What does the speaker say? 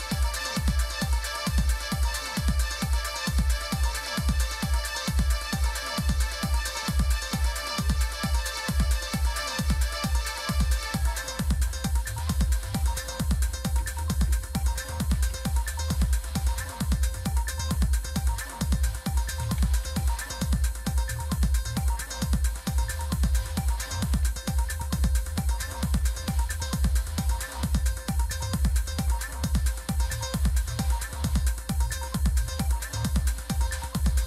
(no speech)